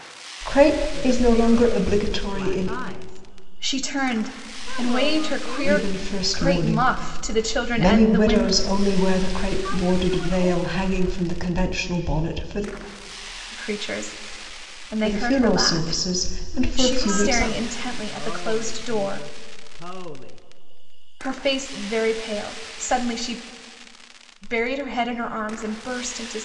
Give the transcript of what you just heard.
Crepe is no longer obligatory in... She turned and waved her queer crepe muff to the children and the women. Many widows only wear the crepe bordered veil hanging from the conventional bonnet for the creatures, and they heard her laugh. Services, and she was staring intently at the closed door. Her face very pale. Suddenly she buried her head in her arms and burst into